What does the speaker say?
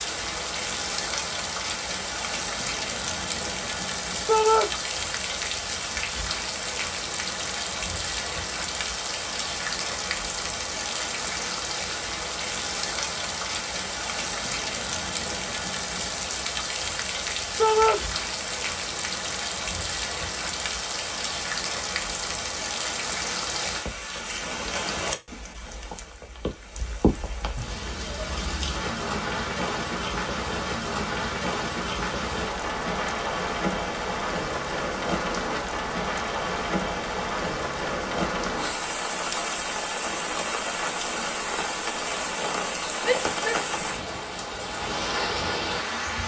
(no speech)